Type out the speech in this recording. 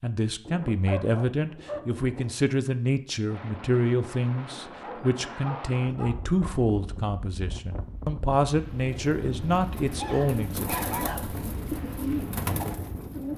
And this can be made evident if we consider the nature of material things, which contain a twofold composition. Composite nature is not its own existence.